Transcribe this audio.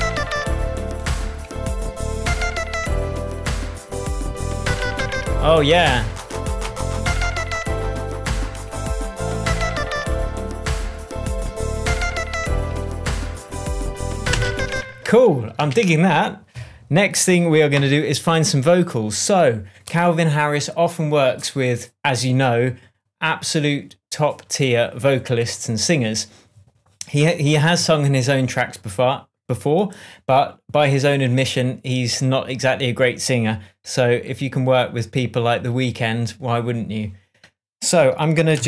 Oh yeah. Cool, I'm digging that. Next thing we are going to do is find some vocals. So Calvin Harris often works with, as you know, absolute top tier vocalists and singers. He has sung in his own tracks before, but by his own admission, he's not exactly a great singer. So if you can work with people like The Weeknd, why wouldn't you? So I'm going to